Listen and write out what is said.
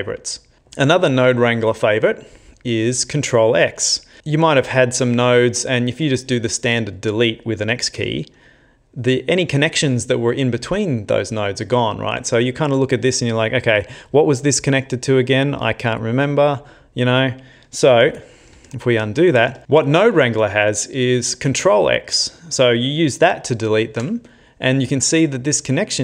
favorites. Another Node Wrangler favorite is Control X. You might have had some nodes, and if you just do the standard delete with an X key, any connections that were in between those nodes are gone, right? So you kind of look at this and you're like, okay, what was this connected to again? I can't remember, you know? So if we undo that, what Node Wrangler has is Control X. So you use that to delete them, and you can see that this connection